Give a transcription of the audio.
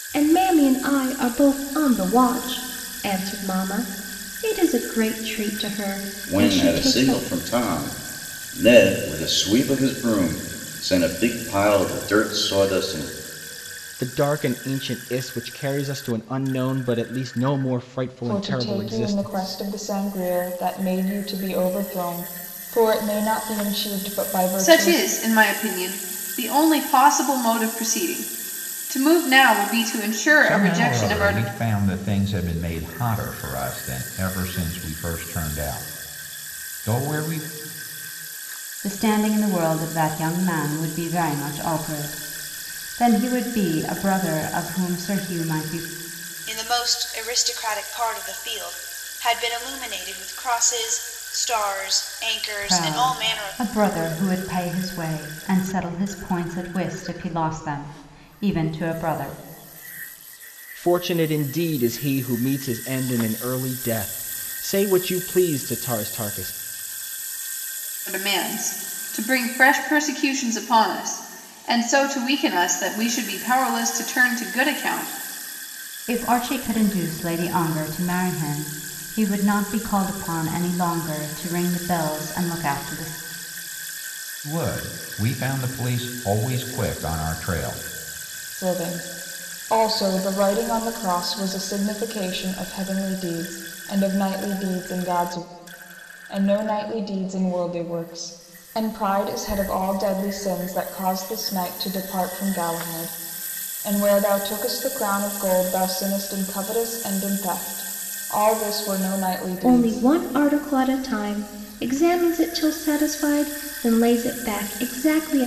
"And Mammy and I are both on the watch," answered Mama. "It is a great treat to her." When at a signal from Tom, Ned, with a sweep of his broom, sent a big pile of dirt, sawdust, and the dark and ancient Iss, which carries us to an unknown but at least no more frightful and terrible existence. In the quest of the sangria that made you to be overthrown, for it may not be achieved but by virtue. Such is, in my opinion, the only possible mode of proceeding. To move now would be to ensure a rejection of our... We found that things have been made hotter for us than ever since we first turned out. Go where we... The standing in the world of that young man would be very much altered. Then he would be a brother of whom Sir Hugh might be... In the most aristocratic part of the field, had been illuminated with crosses, stars, anchors, proud, and all manner of... A brother who would pay his way and settle his points at whist if he lost them, even to a brother. Fortunate indeed is he who meets his end in an early death. Say what you please to Taris-Tarkas. Demands to bring fresh persecutions upon us, and so to weaken us that we should be powerless to turn to good account. If Archie could induce Lady Ongar to marry him, he would not be called upon any longer to ring the bells and look after the... Would. We found the police always quick on our trail. Living. Also, the writing on the cross was a signification of heavenly deeds, and of knightly deeds in God's work, and no knightly deeds in worldly works. And pride is head of all deadly sins that caused this knight to depart from Galahad. And where thou tookest the crown of gold, thou sinnest in covetous and in theft. All this were no knightly deeds. Only one article at a time, examines it till satisfied, then lays it back exactly